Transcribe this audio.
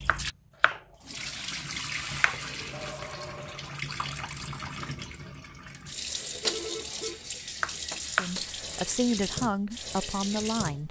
A scene is hung upon the line.